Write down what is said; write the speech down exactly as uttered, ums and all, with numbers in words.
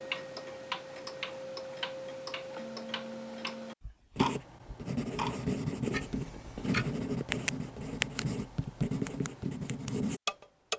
(no speech)